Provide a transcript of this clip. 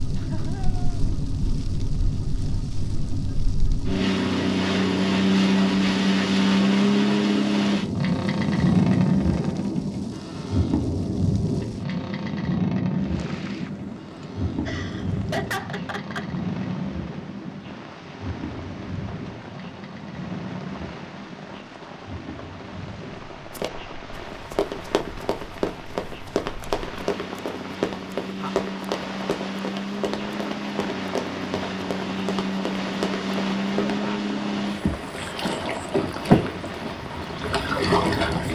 (no speech)